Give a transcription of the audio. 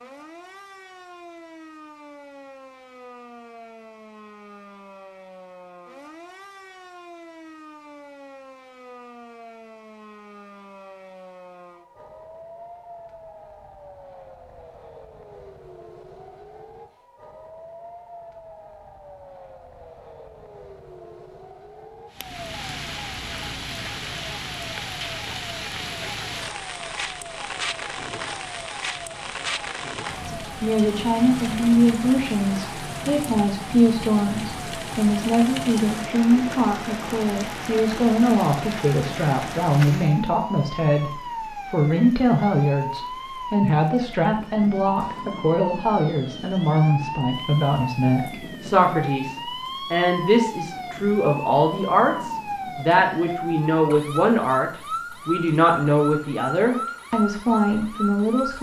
Near the China and India oceans, it has few storms, and is never either extremely hot or cold. He was going aloft with a strap round the main topmast head for ringtail halyards, and had the strap and block, a coil of halyards, and a marlinspike about his neck. Socrates, and this is true of all the arts? That which we know with one art, we do not know with the other? I was flying from the little